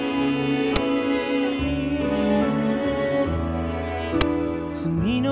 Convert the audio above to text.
(no speech)